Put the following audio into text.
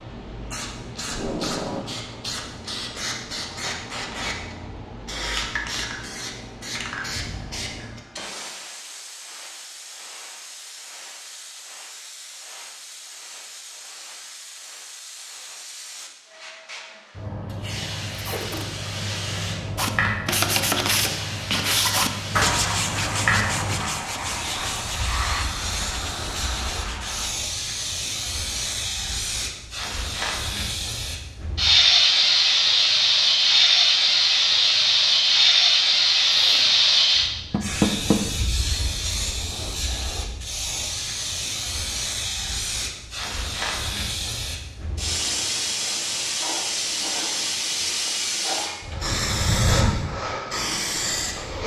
(no speech)